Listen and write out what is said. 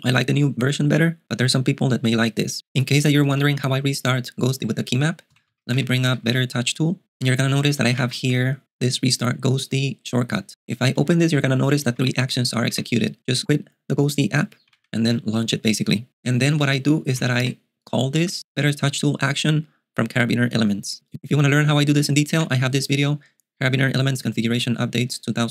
I like the new version better, but there's some people that may like this. In case that you're wondering how I restart Ghost with the key map, let me bring up Better Touch tool. And you're gonna notice that I have here this Restart Ghosty shortcut. If I open this, you're gonna notice that 3 actions are executed. Just quit the Ghosty app and then launch it basically. And then what I do is that I call this Better Touch tool action from Carabiner Elements. If you wanna learn how I do this in detail, I have this video, Carabiner Elements Configuration Updates 2000.